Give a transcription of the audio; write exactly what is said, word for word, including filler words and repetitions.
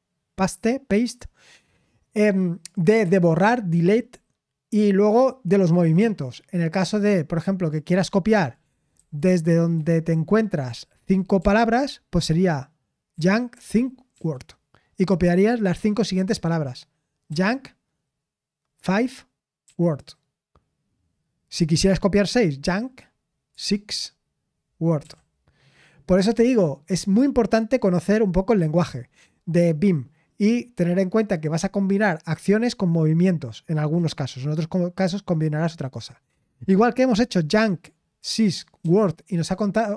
paste, paste, eh, de, de borrar, delete, y luego de los movimientos. En el caso de, por ejemplo, que quieras copiar desde donde te encuentras cinco palabras, pues sería junk think word y copiarías las cinco siguientes palabras. Junk five word. Si quisieras copiar seis, junk six word. Por eso te digo, es muy importante conocer un poco el lenguaje de B I M y tener en cuenta que vas a combinar acciones con movimientos en algunos casos. En otros casos combinarás otra cosa. Igual que hemos hecho junk six word y nos ha contado